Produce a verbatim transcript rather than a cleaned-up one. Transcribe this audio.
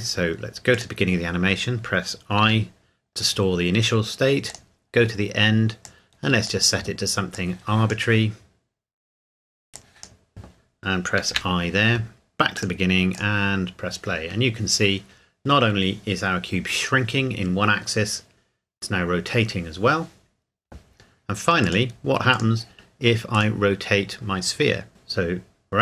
So let's go to the beginning of the animation, press I to store the initial state, go to the end, and let's just set it to something arbitrary. And press I there, back to the beginning and press play. And you can see not only is our cube shrinking in one axis, it's now rotating as well. And finally, what happens if I rotate my sphere? So